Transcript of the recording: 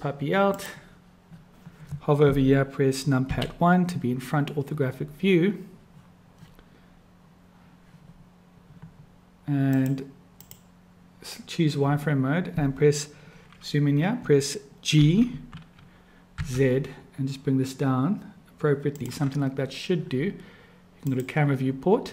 puppy out, hover over here, press numpad 1 to be in front orthographic view, and choose wireframe mode and press zoom in here, press G, Z, and just bring this down appropriately. Something like that should do. You can go to camera viewport,